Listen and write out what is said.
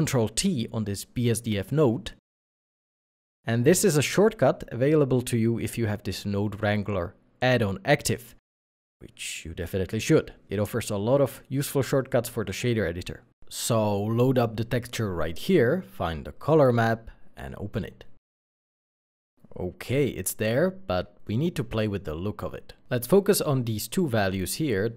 Ctrl-T on this BSDF node. And this is a shortcut available to you if you have this Node Wrangler add-on active, which you definitely should. It offers a lot of useful shortcuts for the shader editor. So load up the texture right here, find the color map and open it. Okay, it's there, but we need to play with the look of it. Let's focus on these two values here,